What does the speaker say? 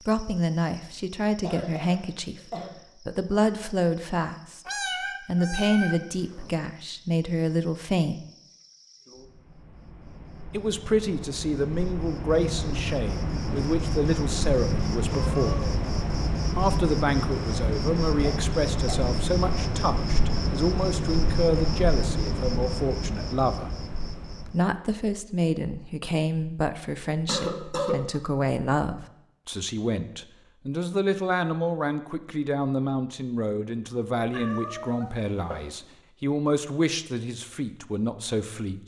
Dropping the knife, she tried to get her handkerchief, but the blood flowed fast, and the pain of a deep gash made her a little faint. It was pretty to see the mingled grace and shame with which the little ceremony was performed. After the banquet was over, Marie expressed herself so much touched as almost to incur the jealousy of her more fortunate lover. Not the first maiden who came but for friendship and took away love. As he went, and as the little animal ran quickly down the mountain road into the valley in which Grand-Père lies, he almost wished that his feet were not so fleet.